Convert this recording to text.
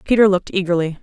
Peter looked eagerly.